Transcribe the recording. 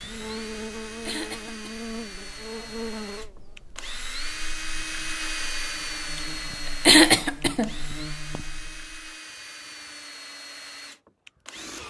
(no speech)